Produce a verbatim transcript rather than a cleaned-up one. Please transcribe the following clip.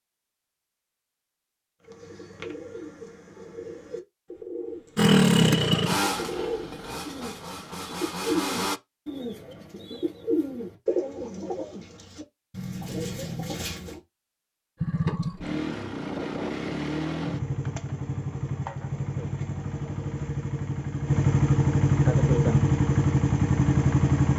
Kita kecilkan.